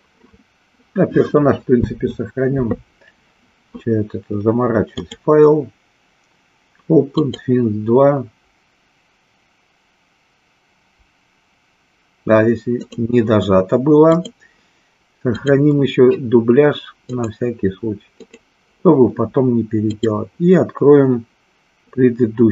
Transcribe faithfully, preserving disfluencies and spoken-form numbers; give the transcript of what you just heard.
Да, персонаж в принципе сохранен. Сейчас это заморачиваюсь. Файл. Open Fins два. Да, если не дожато было. Сохраним еще дубляж на всякий случай, чтобы потом не переделать. И откроем предыдущий.